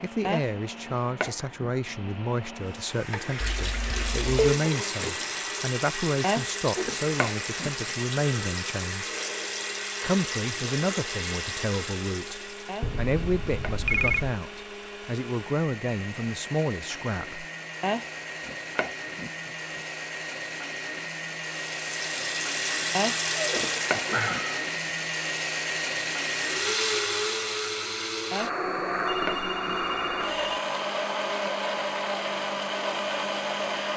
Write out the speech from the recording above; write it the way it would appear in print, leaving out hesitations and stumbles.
If the Okay. air is charged to saturation with moisture at a certain temperature, it will remain so, and evaporation Okay. stops so long as the temperature remains unchanged. Comfrey is another thing with a terrible root, and every bit must be got out, as it will grow again from the smallest scrap. Okay.